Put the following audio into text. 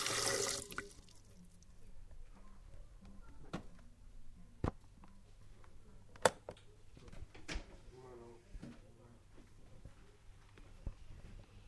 (no speech)